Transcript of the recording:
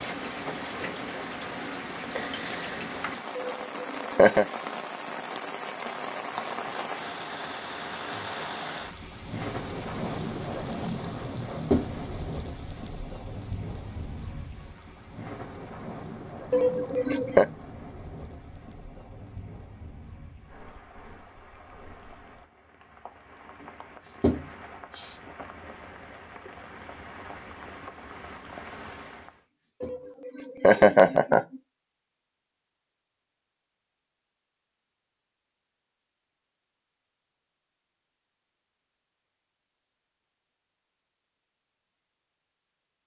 (no speech)